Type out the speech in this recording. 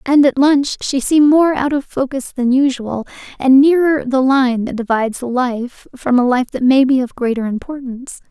And at lunch, she seemed more out of focus than usual, and nearer the line that divides life from a life that may be of greater importance.